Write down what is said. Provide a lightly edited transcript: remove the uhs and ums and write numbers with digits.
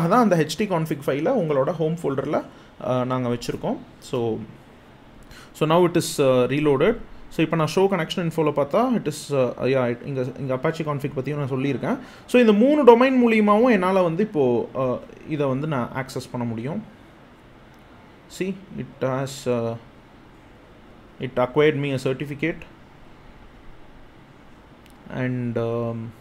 அதான் அந்த htconfig ஃபைலை உங்களோட ஹோம் ஃபோல்டரில் நாங்கள் வச்சுருக்கோம். So now it is reloaded. So இப்போ நான் ஷோ கனெக்ஷன் இன்ஃபோவில் பார்த்தா இட் இஸ் இங்கே அப்பாச்சி கான்ஃபிக் பற்றியும் நான் சொல்லியிருக்கேன். ஸோ இந்த 3 டொமைன் மூலியமாகவும் என்னால் வந்து இப்போது இதை வந்து நான் ஆக்சஸ் பண்ண முடியும். it acquired me a certificate and